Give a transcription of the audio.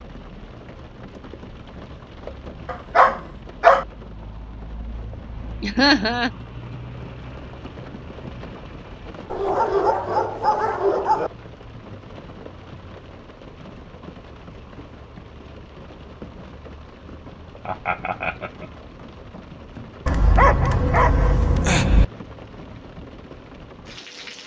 (no speech)